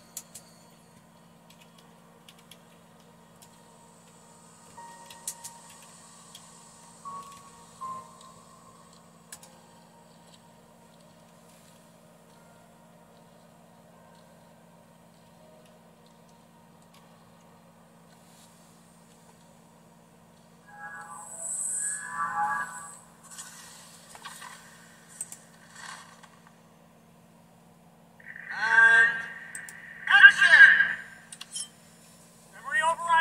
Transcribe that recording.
(no speech)